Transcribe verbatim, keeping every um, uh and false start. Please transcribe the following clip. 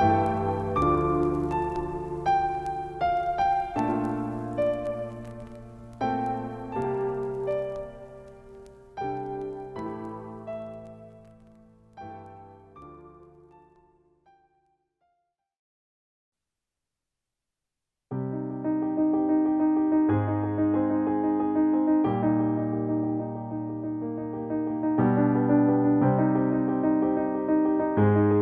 (no speech)